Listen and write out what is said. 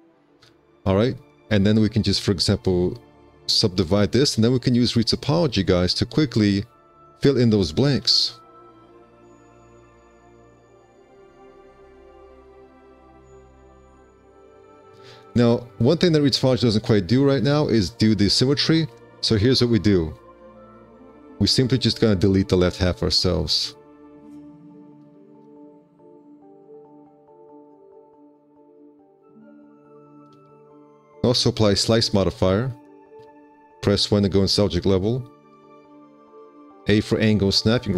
All right. And then we can just, for example, subdivide this, and then we can use retopology, guys, to quickly fill in those blanks. Now, one thing that retopology doesn't quite do right now is do the symmetry. So here's what we do. We simply just gonna delete the left half ourselves. Also apply slice modifier. Press 1 to go in subject level. A for angle snapping.